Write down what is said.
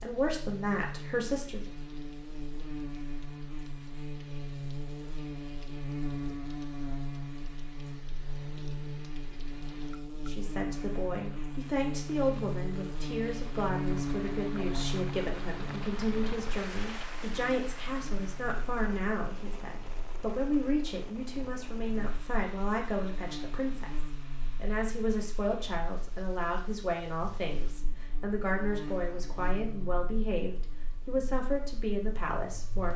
And worse than that, her sister... she said to the boy. He thanked the old woman with tears of gladness for the good news she had given him, and continued his journey. "The giant's castle is not far now," he said, "but when we reach it you two must remain outside while I go and fetch the Princess." And as he was a spoilt child and allowed his way in all things, and the gardener's boy was quiet and well behaved, he was suffered to be in the palace warm